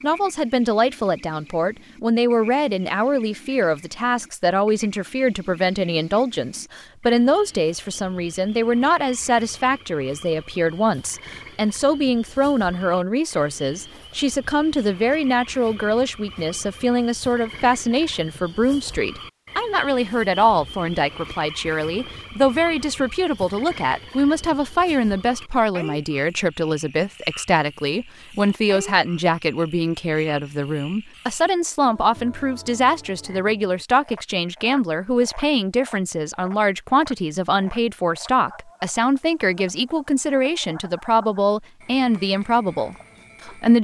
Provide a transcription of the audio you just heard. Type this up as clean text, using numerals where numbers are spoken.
Novels had been delightful at Downport when they were read in hourly fear of the tasks that always interfered to prevent any indulgence. But in those days, for some reason, they were not as satisfactory as they appeared once. And so being thrown on her own resources, she succumbed to the very natural girlish weakness of feeling a sort of fascination for Broome Street. "I'm not really hurt at all," Thorndyke replied cheerily, "though very disreputable to look at." "We must have a fire in the best parlor, my dear," chirped Elizabeth, ecstatically, when Theo's hat and jacket were being carried out of the room. A sudden slump often proves disastrous to the regular stock exchange gambler who is paying differences on large quantities of unpaid-for stock. A sound thinker gives equal consideration to the probable and the improbable. And the